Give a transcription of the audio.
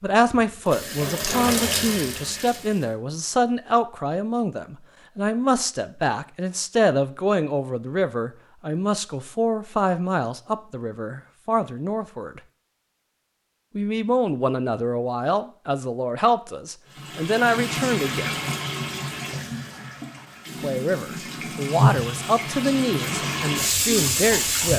But as my foot was upon the canoe to step in, there was a sudden outcry among them, and I must step back, and instead of going over the river, I must go 4 or 5 miles up the river, farther northward. We bemoaned one another a while, as the Lord helped us, and then I returned again. Clay River. The water was up to the knees, and the stream very swift.